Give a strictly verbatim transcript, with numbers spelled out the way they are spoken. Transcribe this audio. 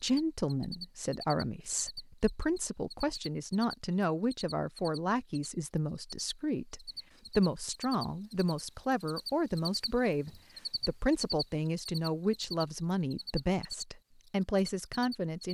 "Gentlemen," said Aramis, "the principal question is not to know which of our four lackeys is the most discreet, the most strong, the most clever, or the most brave. The principal thing is to know which loves money the best, and places confidence in